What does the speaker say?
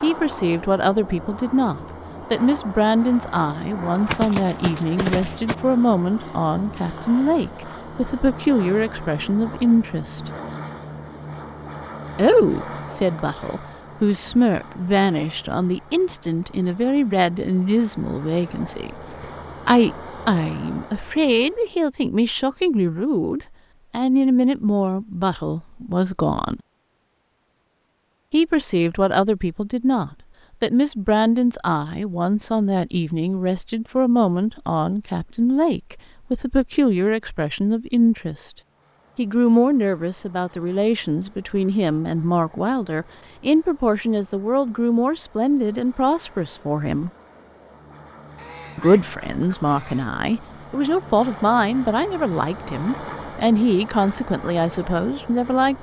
He perceived what other people did not, that Miss Brandon's eye once on that evening rested for a moment on Captain Lake, with a peculiar expression of interest. "Oh," said Buttle, whose smirk vanished on the instant in a very red and dismal vacancy. I'm afraid he'll think me shockingly rude." And in a minute more Buttle was gone. He perceived what other people did not, that Miss Brandon's eye once on that evening rested for a moment on Captain Lake, with a peculiar expression of interest. He grew more nervous about the relations between him and Mark Wilder in proportion as the world grew more splendid and prosperous for him. Good friends, Mark and I. It was no fault of mine, but I never liked him, and he, consequently, I suppose, never liked